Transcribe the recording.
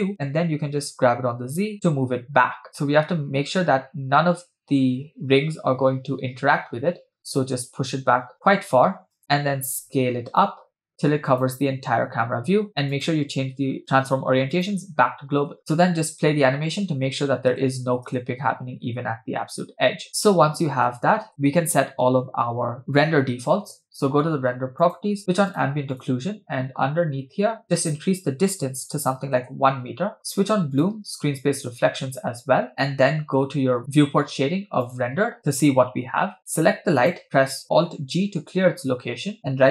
and then you can just grab it on the Z to move it back. So we have to make sure that none of the rings are going to interact with it. So just push it back quite far and then scale it up till it covers the entire camera view, and make sure you change the transform orientations back to global. So then just play the animation to make sure that there is no clipping happening even at the absolute edge. So once you have that, we can set all of our render defaults. So go to the render properties, switch on ambient occlusion, and underneath here, just increase the distance to something like 1 meter. Switch on bloom, screen space reflections as well, and then go to your viewport shading of rendered to see what we have. Select the light, press Alt G to clear its location, and right